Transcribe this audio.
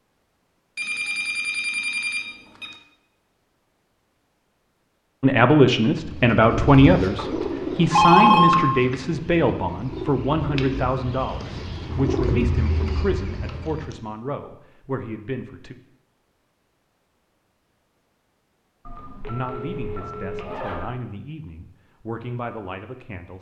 An abolitionist and about 20 others, he signed Mr. Davis's bail bond for $100,000, which released him from prison at Fortress Monroe, where he had been for 2 not leaving his desk until 9 in the evening, working by the light of a candle